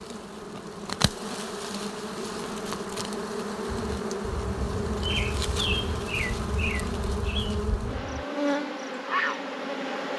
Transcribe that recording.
(no speech)